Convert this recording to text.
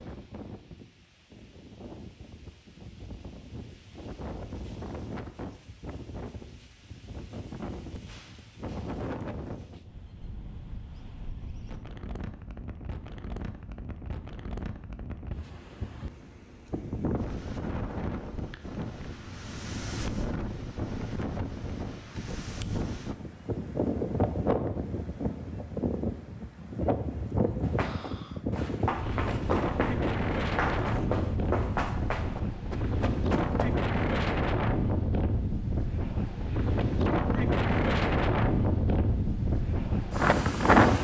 (no speech)